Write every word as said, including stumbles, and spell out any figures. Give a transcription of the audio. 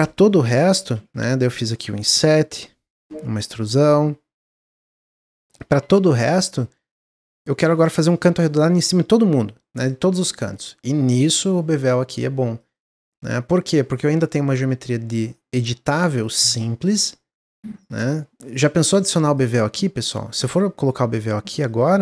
Para todo o resto, né, daí eu fiz aqui um inset, uma extrusão. Para todo o resto, eu quero agora fazer um canto arredondado em cima de todo mundo, né, de todos os cantos. E nisso o bevel aqui é bom. Né? Por quê? Porque eu ainda tenho uma geometria de editável simples. Né? Já pensou adicionar o bevel aqui, pessoal? Se eu for colocar o bevel aqui agora,